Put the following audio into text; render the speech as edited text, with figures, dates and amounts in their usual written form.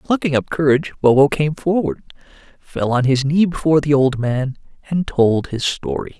Plucking up courage, Bobo came forward, fell on his knee before the old man, and told his story.